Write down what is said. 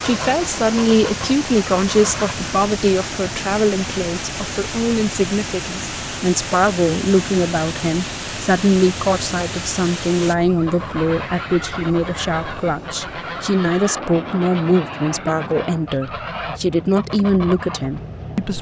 She felt suddenly acutely conscious of the poverty of her travelling clothes, of her own insignificance. And Spargo, looking about him, suddenly caught sight of something lying on the floor, at which he made a sharp clutch. She neither spoke nor moved when Spargo entered. She did not even look at him.